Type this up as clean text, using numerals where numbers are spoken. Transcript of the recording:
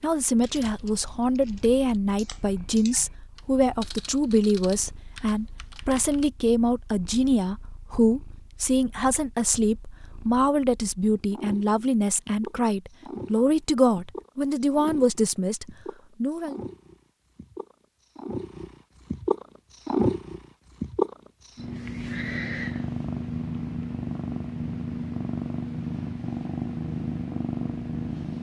Now the cemetery was haunted day and night by jinns who were of the true believers, and presently came out a Jinnia who, seeing Hassan asleep, marveled at his beauty and loveliness and cried, "Glory to God!" When the Diwan was dismissed, Nur